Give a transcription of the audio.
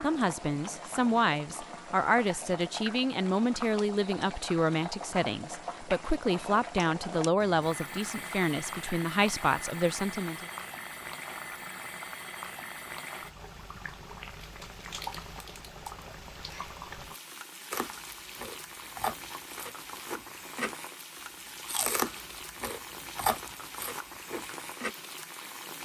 Some husbands, some wives, are artists at achieving and momentarily living up to romantic settings, but quickly flop down to the lower levels of decent fairness between the high spots of their sentimental.